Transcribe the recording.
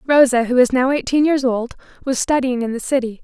Rosa, who is now 18 years old, was studying in the city.